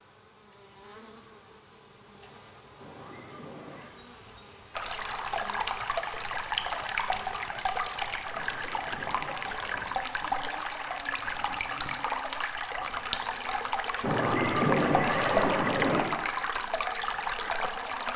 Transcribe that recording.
(no speech)